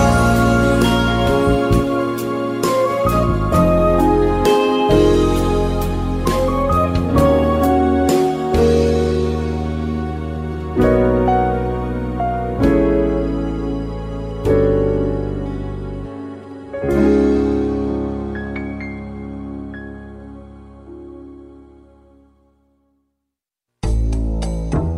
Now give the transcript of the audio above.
(no speech)